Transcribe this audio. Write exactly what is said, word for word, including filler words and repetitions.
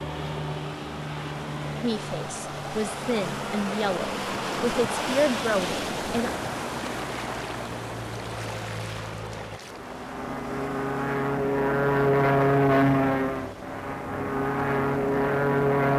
Me-Face was thin and yellow, with its beard growing and